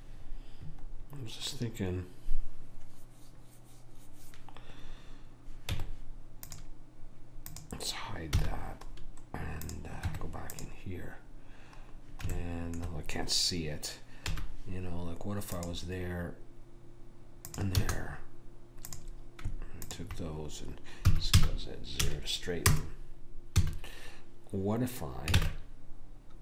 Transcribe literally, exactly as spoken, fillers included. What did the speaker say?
I was just thinking. Let's hide that and uh, go back in here. And I can't see it. You know, like what if I was there and there? I took those and this goes at zero to straighten. What if I